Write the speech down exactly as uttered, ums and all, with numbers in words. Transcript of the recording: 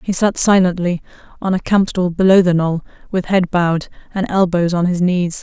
He sat silently on a campstool below the knoll, with head bowed and elbows on his knees.